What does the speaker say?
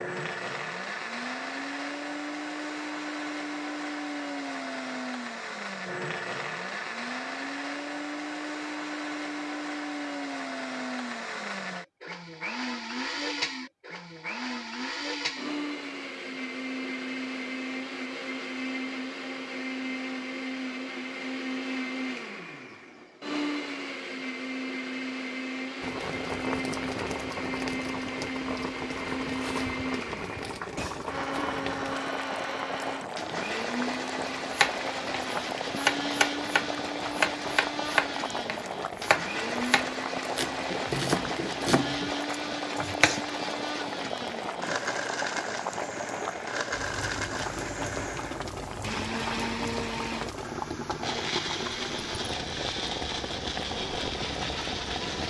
(no speech)